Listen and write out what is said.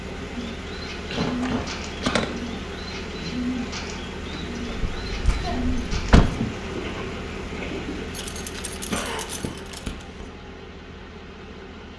(no speech)